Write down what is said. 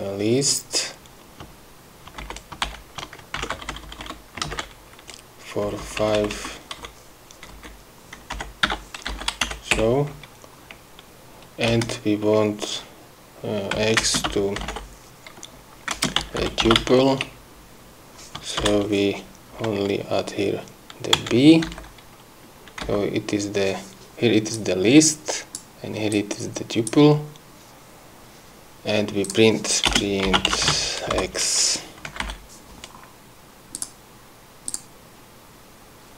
list for 5 show, and we want x to a tuple, so we only add here the b. So it is the, here it is the list and here it is the tuple, and we print x.